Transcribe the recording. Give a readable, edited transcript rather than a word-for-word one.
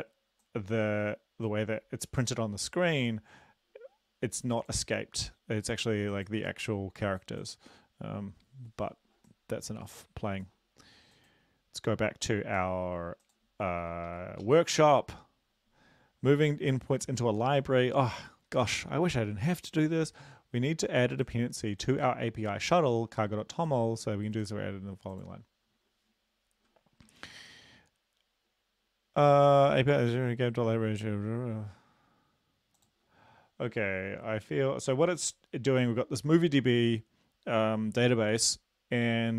the way that it's printed on the screen, it's not escaped. It's actually like the actual characters, but that's enough playing. Let's go back to our workshop. Moving inputs into a library. Oh gosh, I wish I didn't have to do this. We need to add a dependency to our API shuttle, cargo.toml, so we can do this. We're added in the following line. API library. Okay, I feel so. What it's doing, we've got this MovieDB database, and